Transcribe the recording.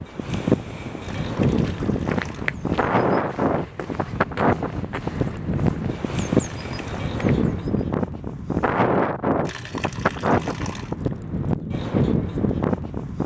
(no speech)